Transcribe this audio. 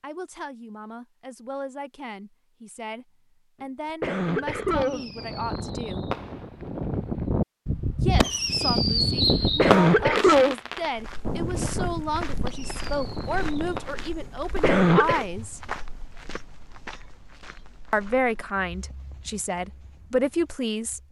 I will tell you, Mama, as well as I can, he said. And then you must tell me what I ought to do. Yes, sobbed Lucy. We all thought she was dead. It was so long before she spoke, or moved, or even opened her eyes. You are very kind, she said. But if you please,